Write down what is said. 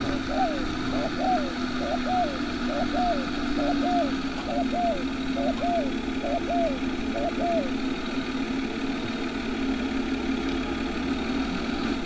(no speech)